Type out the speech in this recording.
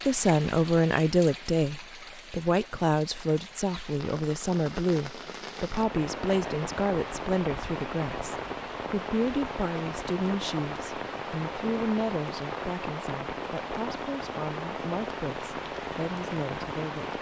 the sun over an idyllic day. The white clouds floated softly over the summer blue. The poppies blazed in scarlet splendor through the grass. The bearded barley stood in sheaves, and through the meadows of brackenside that prosperous farmer, Mark Brace, led his men to their work.